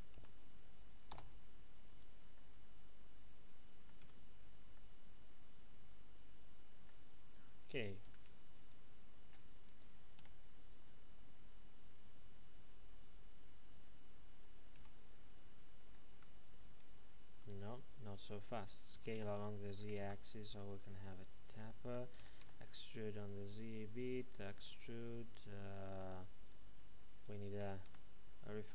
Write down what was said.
Okay. No, not so fast. Scale along the z-axis so we can have a taper. Extrude on the z bit. Extrude. We need a